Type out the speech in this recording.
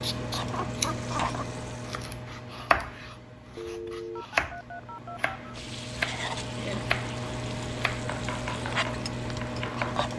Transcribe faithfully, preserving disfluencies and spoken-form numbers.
Ayan.